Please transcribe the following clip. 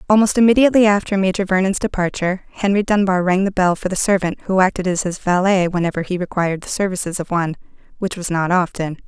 Almost immediately after Major Vernon's departure, Henry Dunbar rang the bell for the servant who acted as his valet whenever he required the services of one, which was not often.